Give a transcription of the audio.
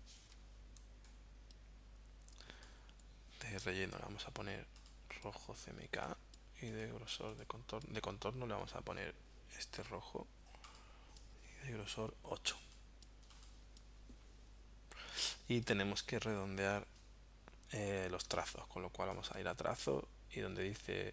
De relleno le vamos a poner rojo CMK. Y de grosor de contorno le vamos a poner este rojo. Y de grosor 8. Y tenemos que redondear los trazos, con lo cual vamos a ir a trazo y donde dice